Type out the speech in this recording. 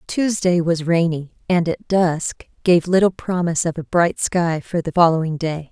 Tuesday was rainy, and at dusk gave little promise of a bright sky for the following day.